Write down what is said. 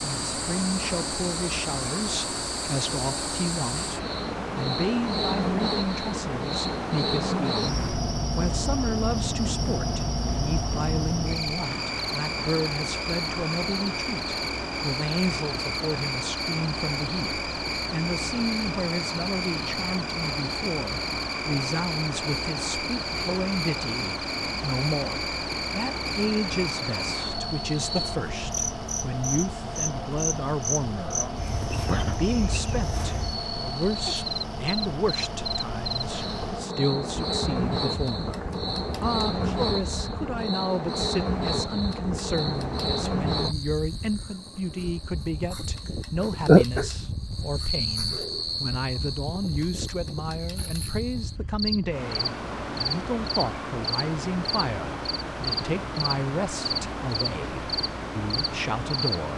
Spring shall pour his showers, as doth he wont, and bathe thy moving tresses, makest thee, while summer loves to sport beneath thy lingering light. Blackbird has fled to another retreat, where the hazels afford him a screen from the heat, and the scene where his melody charmed me before resounds with his sweet flowing ditty no more. That age is best which is the first, when youth and blood are warmer, when being spent, the worst and worst times still succeed the former. Ah, Chloris, could I now but sit as unconcerned as when your infant beauty could beget no happiness or pain, when I the dawn used to admire and praise the coming day, and little thought the rising fire would take my rest away. Who shalt adore